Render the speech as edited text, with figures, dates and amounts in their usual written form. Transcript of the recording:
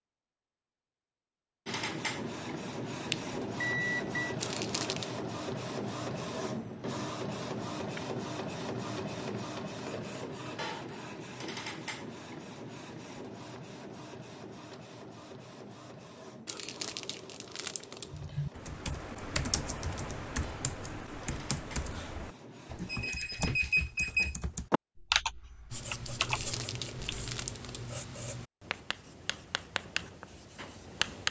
(no speech)